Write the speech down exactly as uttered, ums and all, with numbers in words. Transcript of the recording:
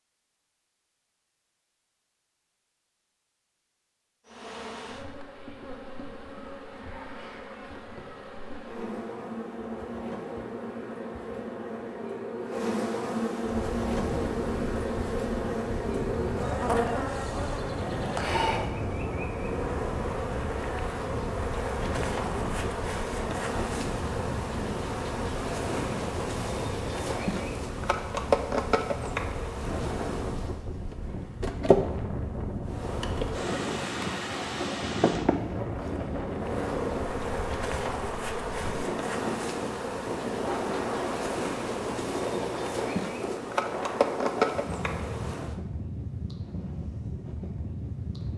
(no speech)